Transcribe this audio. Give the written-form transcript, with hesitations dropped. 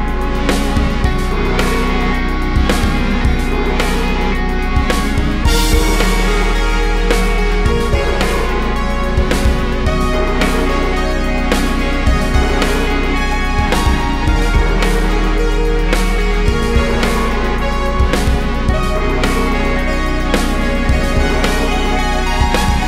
(no speech)